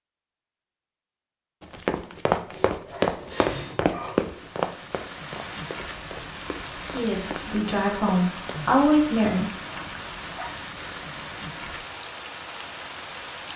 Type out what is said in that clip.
Yes, we drive home. Always merry.